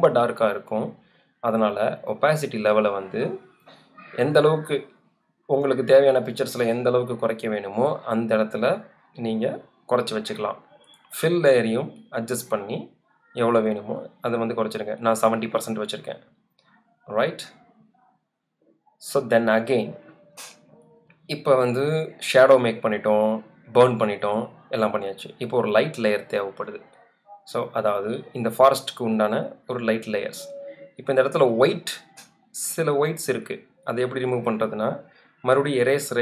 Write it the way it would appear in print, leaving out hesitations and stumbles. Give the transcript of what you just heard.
ரொம்ப டார்க்காக இருக்கும். அதனால் ஒப்பாசிட்டி லெவலை வந்து எந்த அளவுக்கு உங்களுக்கு தேவையான பிக்சர்ஸில் எந்த அளவுக்கு குறைக்க வேணுமோ அந்த இடத்துல நீங்கள் குறைச்சி வச்சுக்கலாம். ஃபில் லேயரையும் அட்ஜஸ்ட் பண்ணி எவ்வளோ வேணுமோ அதை வந்து குறைச்சிருங்க. நான் 70% வச்சுருக்கேன். ரைட். ஸோ தென் அகெயின் இப்போ வந்து ஷேடோ மேக் பண்ணிட்டோம், பர்ன் பண்ணிட்டோம், எல்லாம் பண்ணியாச்சு. இப்போ ஒரு லைட் லேயர் தேவைப்படுது. ஸோ அதாவது இந்த ஃபாரஸ்ட்டுக்கு உண்டான ஒரு லைட் லேயர்ஸ். இப்போ இந்த இடத்துல சில ஒயிட்ஸ் இருக்குது. அதை எப்படி ரிமூவ் பண்ணுறதுன்னா மறுபடியும் எரேஸ்